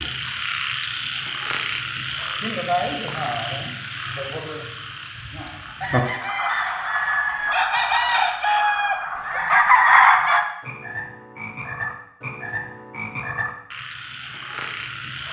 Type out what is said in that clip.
(no speech)